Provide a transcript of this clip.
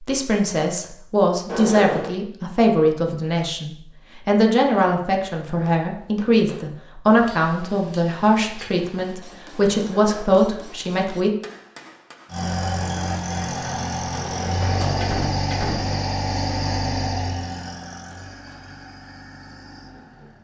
This princess was deservedly a favorite of the nation, and the general affection for her increased on account of the harsh treatment which it was thought she met with.